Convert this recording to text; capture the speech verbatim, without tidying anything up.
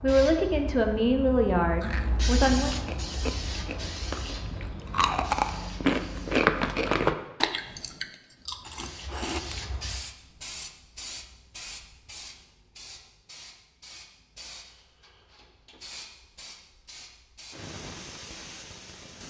We were looking into a mean little yard, with on one